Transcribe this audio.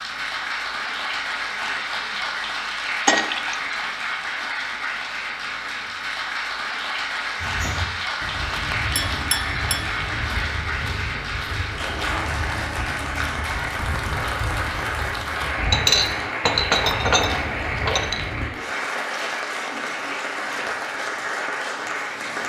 (no speech)